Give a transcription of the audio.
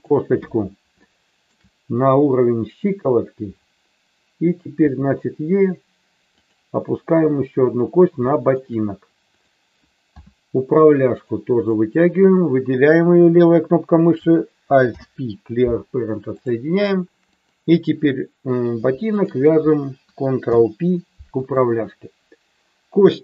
косточку на уровень щиколотки. И теперь, значит, опускаем еще одну кость на ботинок. Управляшку тоже вытягиваем, выделяем ее, левая кнопка мыши, Alt-P, Clear Parent отсоединяем. И теперь ботинок вяжем Ctrl-P к управляшке. Кость